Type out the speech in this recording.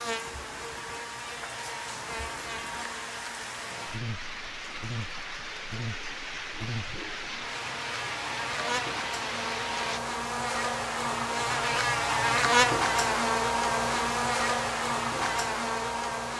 (no speech)